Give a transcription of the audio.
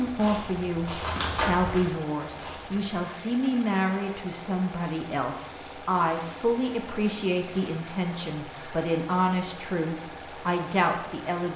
born for you shall be yours. You shall see me married to somebody else. I fully appreciate the intention, but in honest truth, I doubt the eligibility